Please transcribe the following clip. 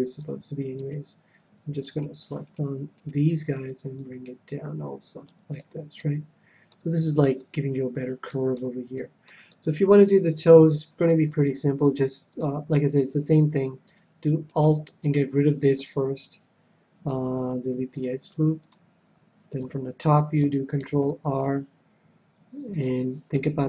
it's supposed to be anyways. I'm just going to select on these guys and bring it down also like this, right? So this is like giving you a better curve over here. So if you want to do the toes, it's going to be pretty simple. Just like I said, it's the same thing. Do Alt and get rid of this first. Delete the edge loop. Then from the top you do Control R and think about